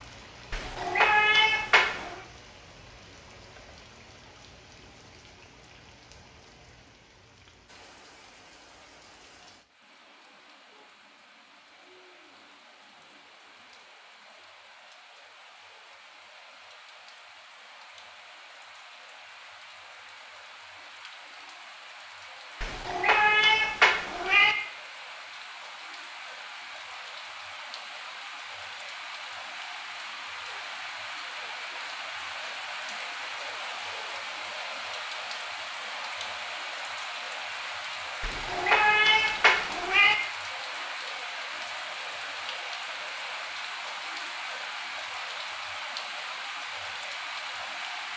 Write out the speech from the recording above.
(no speech)